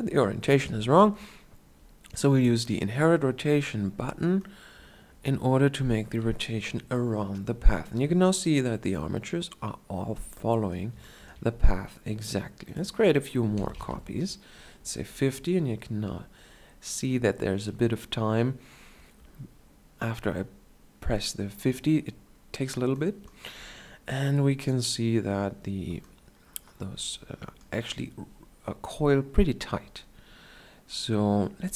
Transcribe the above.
the orientation is wrong. So we use the inherit rotation button in order to make the rotation around the path. And you can now see that the armatures are all following the path exactly. Let's create a few more copies. Say 50, and you can now see that there's a bit of time after I press the 50. It takes a little bit, and we can see that those actually coil pretty tight. So let's